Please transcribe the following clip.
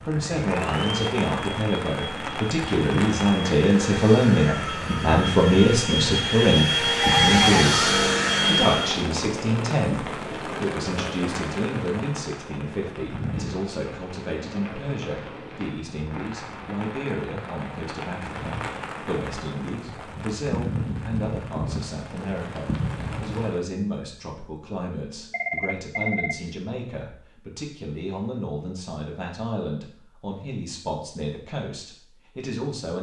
Several kinds of the archipelago, particularly Zante and Cephalonia, and from the Isthmus of Corinth in Greece. Dutch in 1610. It was introduced into England in 1650. It is also cultivated in Persia, the East Indies, Liberia on the coast of Africa, the West Indies, Brazil, and other parts of South America, as well as in most tropical climates. Great abundance in Jamaica, particularly on the northern side of that island, on hilly spots near the coast. It is also